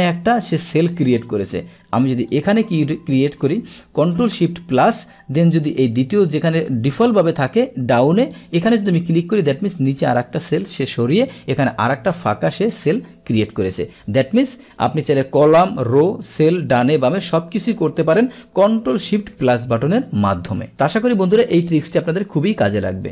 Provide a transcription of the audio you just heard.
একটা সে sell create করেছে। আমি যদি এখানে কি ক্রিয়েট করি কন্ট্রোল শিফট প্লাস, দেন যদি এই দ্বিতীয় যেখানে ডিফল্টভাবে থাকে ডাউনে, এখানে যদি আমি ক্লিক করি দ্যাট মিন্স নিচে আর একটা সেল সে সরিয়ে এখানে আর একটা ফাঁকা সে সেল ক্রিয়েট করেছে। দ্যাট মিন্স আপনি চাইলে কলাম, রো, সেল ডানে বামে সব কিছুই করতে পারেন কন্ট্রোল শিফট প্লাস বাটনের মাধ্যমে। আশা করি বন্ধুরা এই ট্রিক্সটি আপনাদের খুবই কাজে লাগবে।